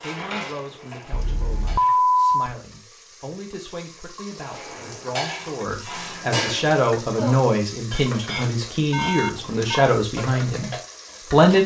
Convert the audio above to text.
Paimon rose from the couch of Oma, smiling, only to swing quickly about with drawn sword as the shadow of a noise impinged upon his keen ears from the shadows behind him. Splendid